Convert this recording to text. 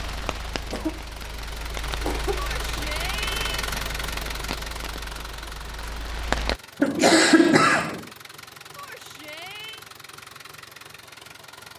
(no speech)